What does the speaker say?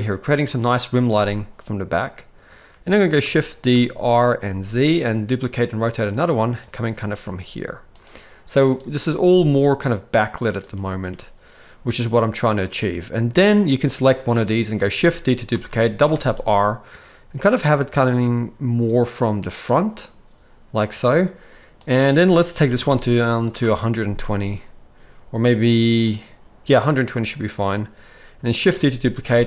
Here, creating some nice rim lighting from the back. And I'm going to go Shift D, R, and Z and duplicate and rotate another one coming kind of from here. So this is all more kind of backlit at the moment, which is what I'm trying to achieve. And then you can select one of these and go Shift D to duplicate, double tap R, and kind of have it coming more from the front, like so. And then let's take this one down to 120, or maybe, yeah, 120 should be fine. And then Shift D to duplicate,